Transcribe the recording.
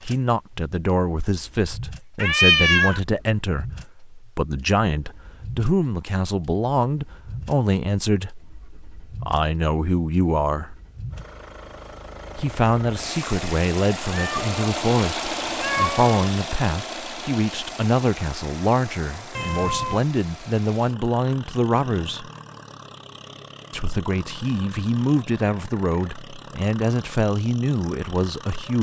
He knocked at the door with his fist, and said that he wanted to enter, but the giant, to whom the castle belonged, only answered: "I know who you are." He found that a secret way led from it into the forest, and following the path he reached another castle larger and more splendid than the one belonging to the robbers. With a great heave he moved it out of the road, and as it fell he knew it was a huge